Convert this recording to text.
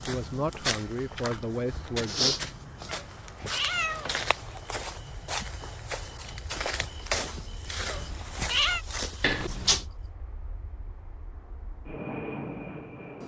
He was not hungry, for the west were just